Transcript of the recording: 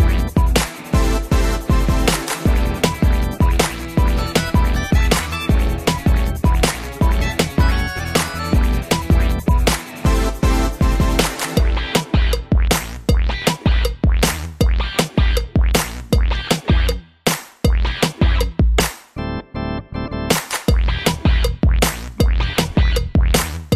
(no speech)